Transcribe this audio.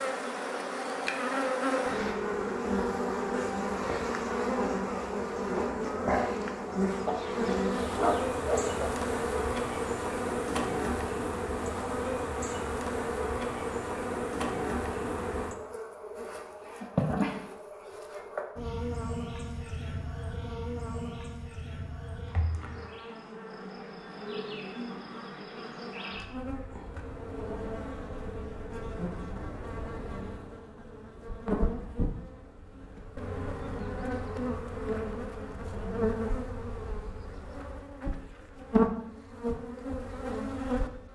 (no speech)